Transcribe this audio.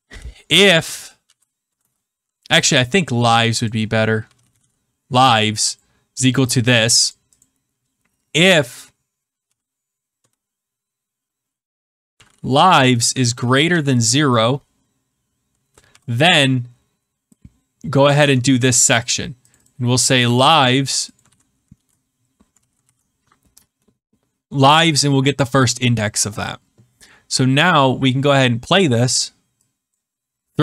if... Actually, I think lives would be better. Lives is equal to this. If lives is greater than 0, then go ahead and do this section. And we'll say lives, and we'll get the first index of that. So now we can go ahead and play this.